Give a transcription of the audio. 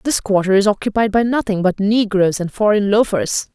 This quarter is occupied by nothing but Negroes and foreign loafers.